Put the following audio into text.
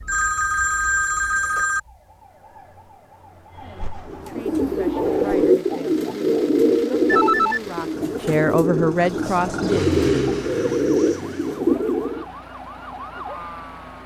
Chair over her Red Cross knit.